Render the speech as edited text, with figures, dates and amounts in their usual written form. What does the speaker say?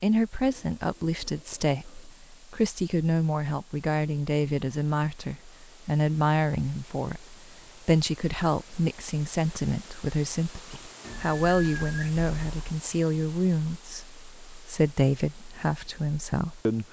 In her present uplifted state, Christie could no more help regarding David as a martyr, and admiring him for it, than she could help mixing sentiment with her sympathy. "How well you women know how to conceal your wounds," said David, half to himself.